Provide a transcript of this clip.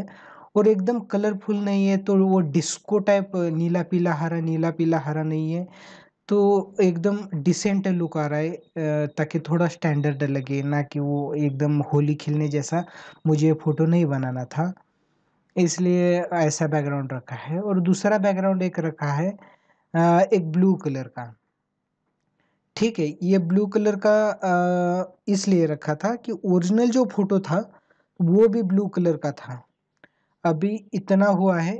और एकदम कलरफुल नहीं है, तो वो डिस्को टाइप नीला पीला हरा नहीं है, तो एकदम डिसेंट लुक आ रहा है, ताकि थोड़ा स्टैंडर्ड लगे, ना कि वो एकदम होली खेलने जैसा मुझे फ़ोटो नहीं बनाना था, इसलिए ऐसा बैकग्राउंड रखा है। और दूसरा बैकग्राउंड एक रखा है एक ब्लू कलर का, ठीक है। ये ब्लू कलर का इसलिए रखा था कि ओरिजिनल जो फ़ोटो था वो भी ब्लू कलर का था। अभी इतना हुआ है